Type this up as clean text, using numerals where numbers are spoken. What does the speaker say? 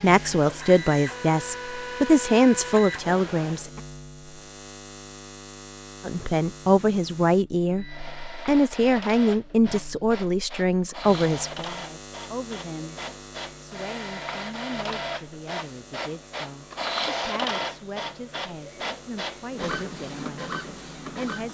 Maxwell stood by his desk, with his hands full of telegrams, and pen over his right ear, and his hair hanging in disorderly strings over his forehead. Over them, swaying from one leg to the other as he did so, the parrot swept his head at him quite as if it eyed, and